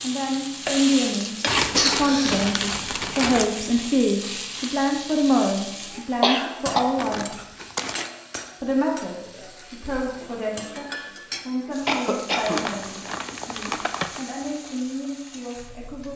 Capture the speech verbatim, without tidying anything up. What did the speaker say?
And then came the image, the confidences, the hopes and fears, the plans for tomorrow, the plans for our lives. But the method, the pose for the abstract, went confused by our nose, too, and underneath he was equable